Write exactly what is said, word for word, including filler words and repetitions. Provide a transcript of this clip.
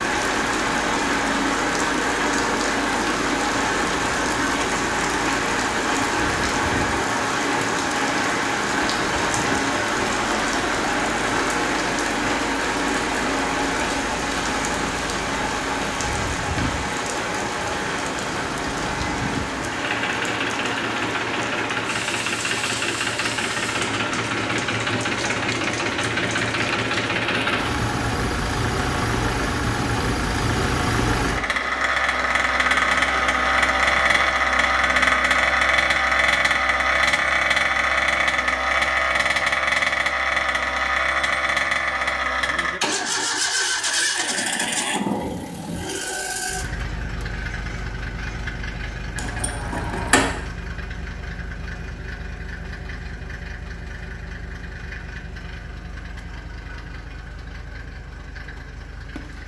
(no speech)